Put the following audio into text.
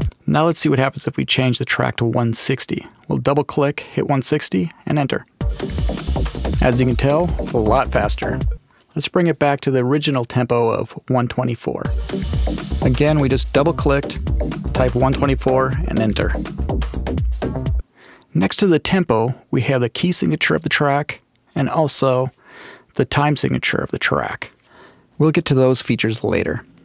Now let's see what happens if we change the track to 160. We'll double click, hit 160, and enter. As you can tell, a lot faster. Let's bring it back to the original tempo of 124. Again, we just double clicked, type 124, and enter. Next to the tempo, we have the key signature of the track and also the time signature of the track. We'll get to those features later.